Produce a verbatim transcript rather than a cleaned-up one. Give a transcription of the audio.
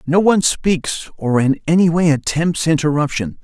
No one speaks or in any way attempts interruption.